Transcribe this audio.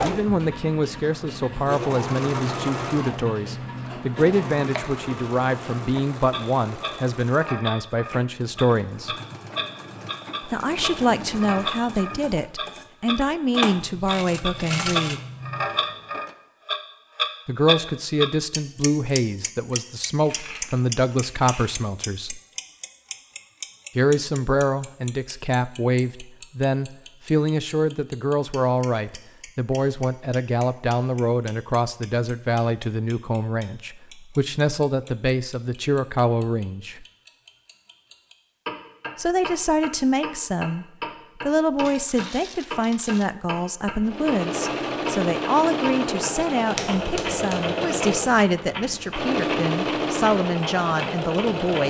even when the king was scarcely so powerful as many of his chief feudatories. The great advantage which he derived from being but one has been recognized by French historians. Now I should like to know how they did it, and I mean to borrow a book and read. The girls could see a distant blue haze that was the smoke from the Douglas copper smelters. Gary's sombrero and Dick's cap waved. Then, feeling assured that the girls were all right, the boys went at a gallop down the road and across the desert valley to the Newcomb Ranch, which nestled at the base of the Chiricahua Range. So they decided to make some. The little boys said they could find some nut galls up in the woods, so they all agreed to set out and pick some. It was decided that Mr. Peterkin, Solomon John, and the little boys